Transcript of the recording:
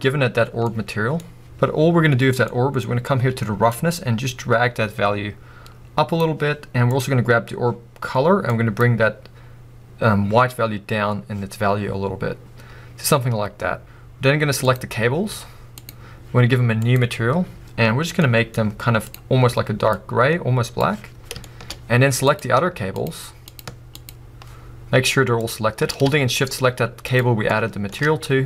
given it that orb material. But all we're going to do with that orb is we're going to come here to the roughness and just drag that value up a little bit. And we're also going to grab the orb color and we're going to bring that white value down in its value a little bit. So something like that. We're then going to select the cables. We're going to give them a new material. And we're just going to make them kind of almost like a dark gray, almost black. And then select the other cables. Make sure they're all selected. Holding and shift select that cable we added the material to.